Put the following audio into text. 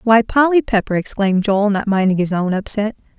"Why, Polly Pepper," exclaimed Joel, not minding his own upset,